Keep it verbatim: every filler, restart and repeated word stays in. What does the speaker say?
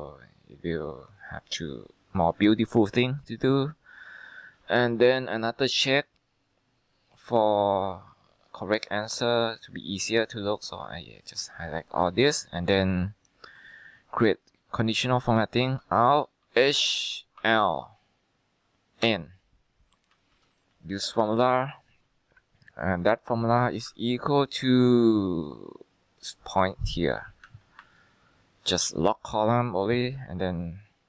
you have to more beautiful thing to do. And then another check for correct answer to be easier to look, so I just highlight all this and then create conditional formatting out H L N. Use formula, and that formula is equal to this point here. Just lock column only, and then